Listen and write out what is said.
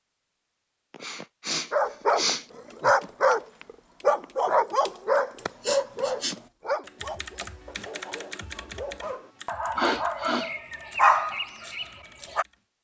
(no speech)